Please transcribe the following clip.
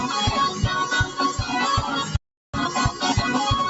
(no speech)